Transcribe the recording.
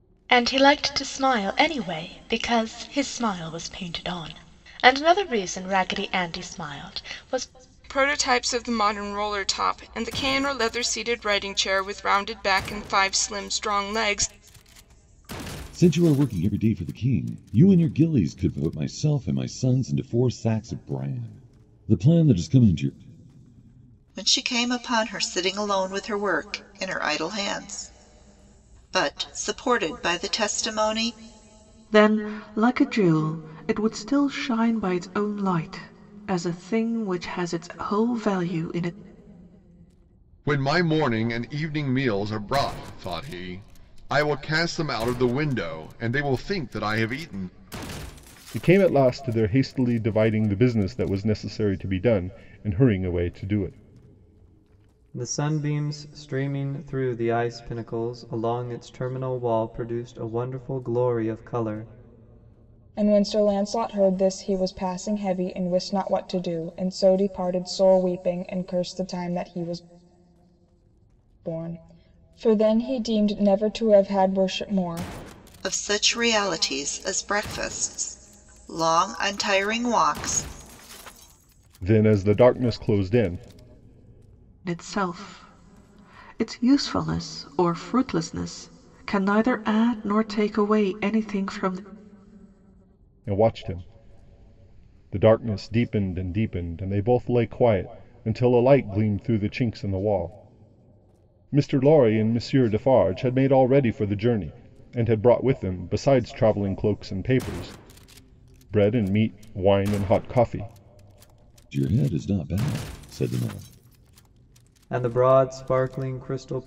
And he liked to smile anyway, because his smile was painted on. And another reason Raggedy Andy smiled was prototypes of the modern roller top and the can or leather-seated writing chair with rounded back and 5 slim, strong legs. Since you are working every day for the king, you and your gillies could vote myself and my sons into 4 sacks of bran. The plan that has come into your... When she came upon her sitting alone with her work in her idle hands, but supported by the testimony, then, like a jewel, it would still shine by its own light, as a thing which has its whole value in it. When my morning and evening meals are brought, thought he, I will cast them out of the window, and they will think that I have eaten. It came at last to their hastily dividing the business that was necessary to be done, and hurrying away to do it. The sunbeams streaming through the ice pinnacles along its terminal wall produced a wonderful glory of color. And when Sir Launcelot heard this, he was passing heavy, and wist not what to do, and so departed sore weeping, and cursed the time that he was born. For then he deemed never to have had worship more of such realities as breakfasts, long untiring walks. Then as the darkness closed in, itself, its usefulness or fruitlessness can neither add nor take away anything from and watched him. The darkness deepened and deepened, and they both lay quiet until a light gleamed through the chinks in the wall. Mr. Lorry and Monsieur Defarge had made all ready for the journey, and had brought with them, besides travelling cloaks and papers, bread and meat, wine and hot coffee. Your head is not bad, said the man. And the broad, sparkling crystal